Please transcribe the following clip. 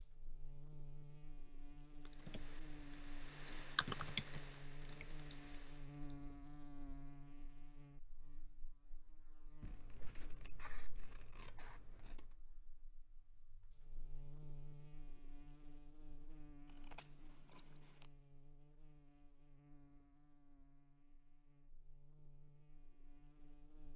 (no speech)